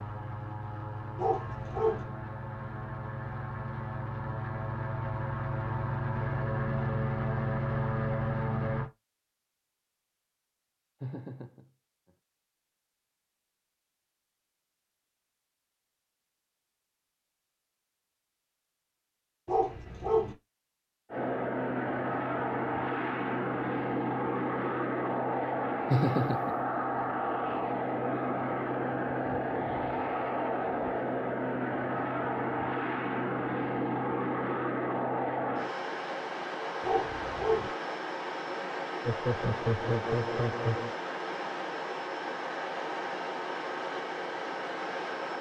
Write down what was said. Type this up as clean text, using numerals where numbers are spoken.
(no speech)